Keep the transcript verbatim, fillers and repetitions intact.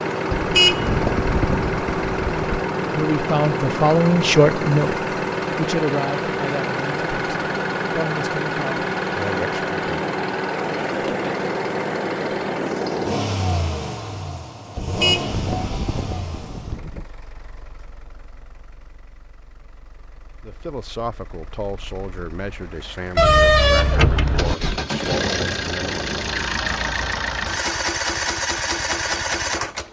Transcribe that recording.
where we found the following short note, which had arrived at that from Mister McCall. The philosophical tall soldier measured a sandwich of cracker before swallowing.